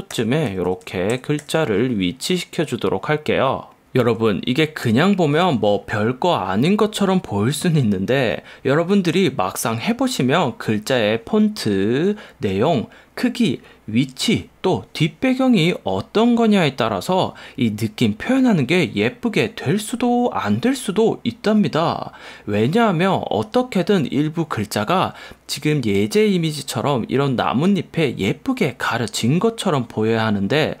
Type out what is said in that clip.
쯤에 이렇게 글자를 위치시켜 주도록 할게요. 여러분, 이게 그냥 보면 뭐 별거 아닌 것처럼 보일 수는 있는데 여러분들이 막상 해보시면 글자의 폰트, 내용, 크기, 위치, 또 뒷배경이 어떤 거냐에 따라서 이 느낌 표현하는 게 예쁘게 될 수도 안 될 수도 있답니다. 왜냐하면 어떻게든 일부 글자가 지금 예제 이미지처럼 이런 나뭇잎에 예쁘게 가려진 것처럼 보여야 하는데